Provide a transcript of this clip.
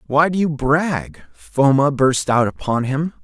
Why do you brag?" Foma burst out upon him.